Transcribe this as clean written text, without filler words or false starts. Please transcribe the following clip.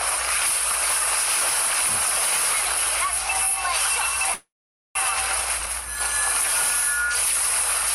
(no speech)